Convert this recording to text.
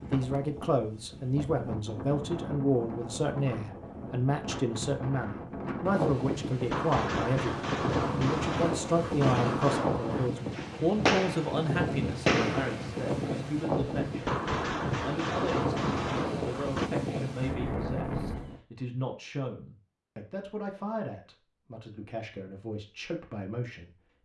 These ragged clothes and these weapons are belted and worn with a certain air and matched in a certain manner, neither of which can be acquired by everyone, and which at once strike the eye and prospect appeals me. One cause of unhappiness in Paris is human defection, and in other instances, although affection may be possessed, it is not shown. That's what I fired at, muttered Lukashka in a voice choked by emotion.